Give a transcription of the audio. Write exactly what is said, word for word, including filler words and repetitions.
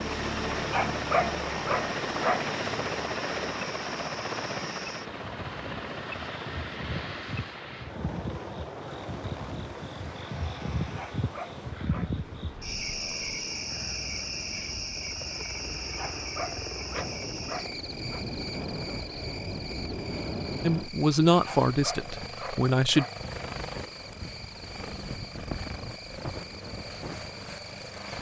Was not far distant when I should